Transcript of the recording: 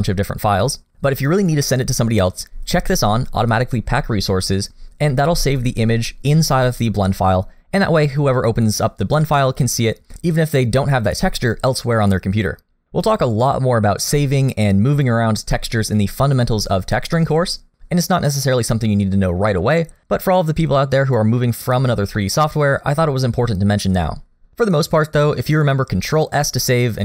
of different files. But if you really need to send it to somebody else, check this on, automatically pack resources, and that'll save the image inside of the blend file. And that way, whoever opens up the blend file can see it, even if they don't have that texture elsewhere on their computer. We'll talk a lot more about saving and moving around textures in the Fundamentals of Texturing course, and it's not necessarily something you need to know right away, but for all of the people out there who are moving from another 3D software, I thought it was important to mention now. For the most part though, if you remember Control S to save